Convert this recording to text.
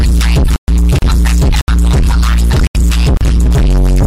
(no speech)